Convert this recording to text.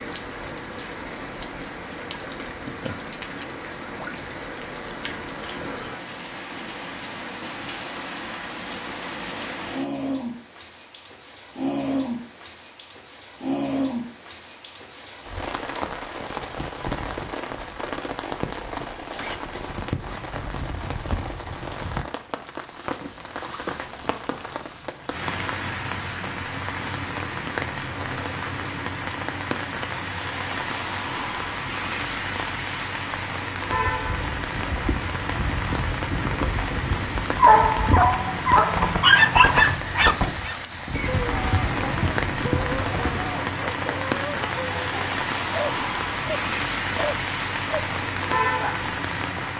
(no speech)